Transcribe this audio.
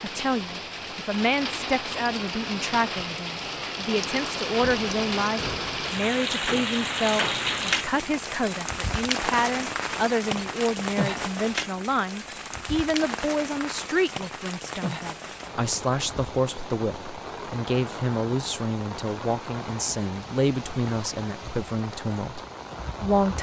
I tell you, if a man steps out of the beaten track every day, if he attempts to order his own life, marry to please himself, or cut his coat after any pattern other than the ordinary conventional line, even the boys on the street will brimstone that. I slashed the horse with the whip, and gave him a loose rein until walking and sin lay between us and that quivering tumult.